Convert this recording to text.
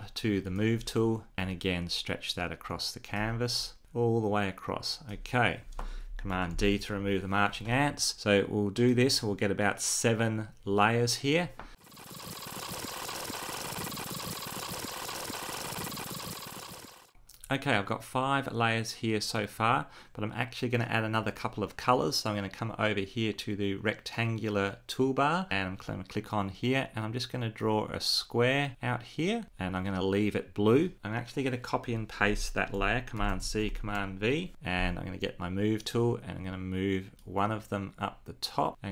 to the move tool and again stretch that across the canvas all the way across. Okay, Command D to remove the marching ants. So we'll do this, we'll get about 7 layers here. Okay, I've got 5 layers here so far, but I'm actually going to add another couple of colors. So I'm going to come over here to the rectangular toolbar and I'm going to click on here and I'm just going to draw a square out here and I'm going to leave it blue. I'm actually going to copy and paste that layer, Command C, Command V, and I'm going to get my move tool and I'm going to move one of them up the top.